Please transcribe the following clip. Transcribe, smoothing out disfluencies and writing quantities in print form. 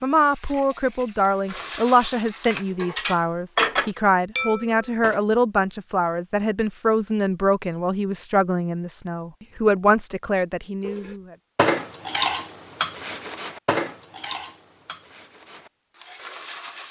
"Mamma, poor crippled darling, Elisha has sent you these flowers," he cried, holding out to her a little bunch of flowers that had been frozen and broken while he was struggling in the snow, who had once declared that he knew who had...